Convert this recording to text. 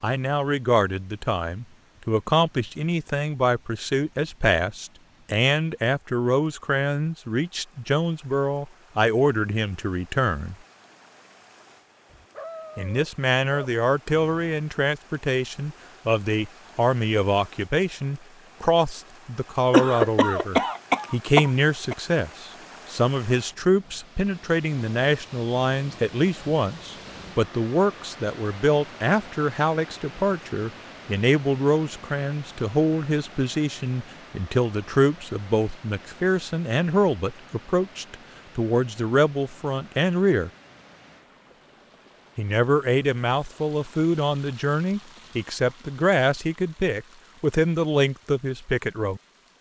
I now regarded the time to accomplish anything by pursuit as past, and after Rosecrans reached Jonesboro, I ordered him to return. In this manner the artillery and transportation of the Army of Occupation crossed the Colorado River. He came near success, some of his troops penetrating the National lines at least once, but the works that were built after Halleck's departure enabled Rosecrans to hold his position until the troops of both McPherson and Hurlbut approached towards the rebel front and rear. He never ate a mouthful of food on the journey, except the grass he could pick within the length of his picket rope.